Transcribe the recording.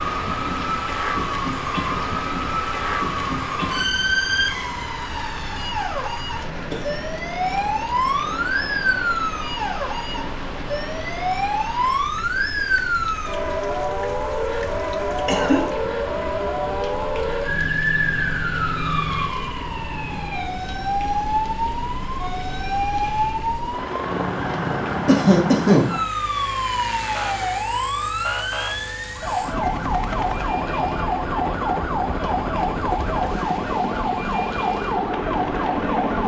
(no speech)